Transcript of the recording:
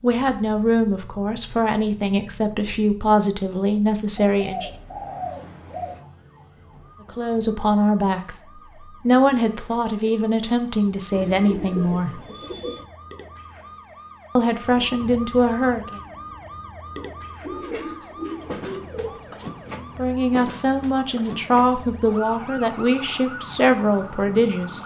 We had no room, of course, for anything except a few positively necessary clothes upon our backs. No one had thought of even attempting to save anything more. It had freshened into a hurricane, bringing us so much in the trough of the water that we shipped several prodigious